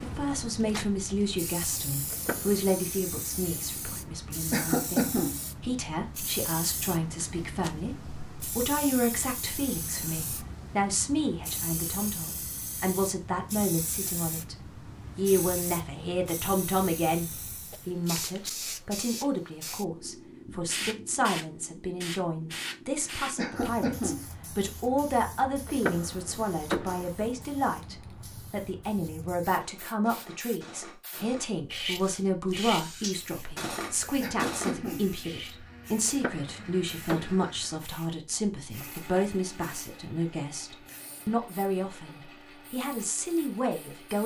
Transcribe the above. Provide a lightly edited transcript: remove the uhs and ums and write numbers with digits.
The first was made for Miss Lucia Gaston, who is Lady Theobald's niece, replied Miss Belinda. Peter, she asked, trying to speak firmly, what are your exact feelings for me? Now Smee had found the tom-tom, and was at that moment sitting on it. Ye will never hear the tom-tom again, he muttered, but inaudibly of course, for strict silence had been enjoined. This puzzled the pirates, but all their other feelings were swallowed by a base delight that the enemy were about to come up the trees. Here Tink, who was in her boudoir eavesdropping, squeaked out something impudent. In secret, Lucia felt much soft-hearted sympathy for both Miss Bassett and her guest. Not very often. He had a silly way of going